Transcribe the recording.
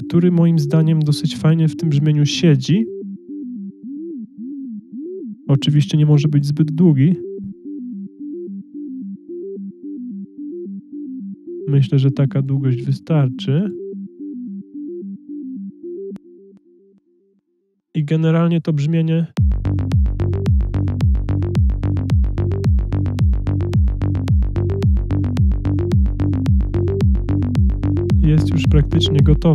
który moim zdaniem dosyć fajnie w tym brzmieniu siedzi. Oczywiście nie może być zbyt długi. Myślę, że taka długość wystarczy. I generalnie to brzmienie jest już praktycznie gotowe.